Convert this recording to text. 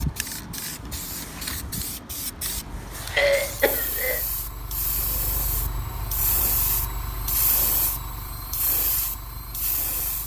(no speech)